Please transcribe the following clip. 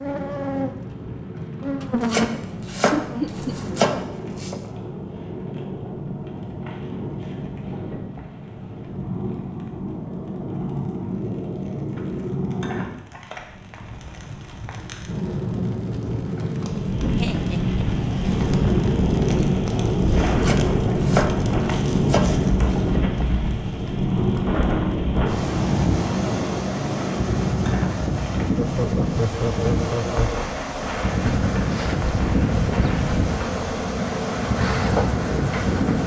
(no speech)